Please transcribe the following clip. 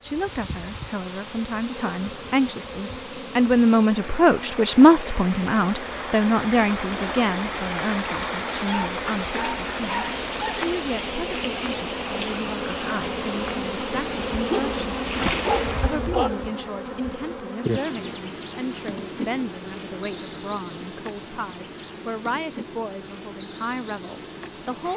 She looked at her, however, from time to time, anxiously, and when the moment approached which must point him out, though not daring to look again, for her own countenance she knew was unfit to be seen, she was yet perfectly conscious that Lady Russell's eye pointed exactly in the direction of his, of her being, in short, intently observing him, and trays bending under the weight of brawn and cold pies, where riotous boys were holding high revel, the whole